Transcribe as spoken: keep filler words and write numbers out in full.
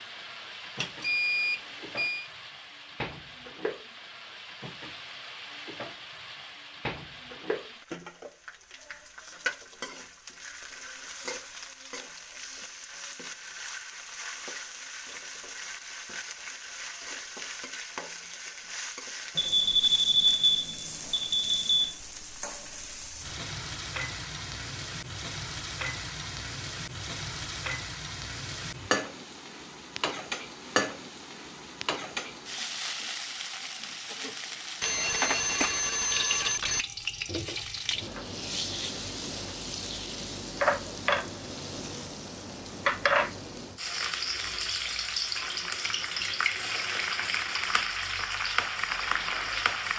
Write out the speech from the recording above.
(no speech)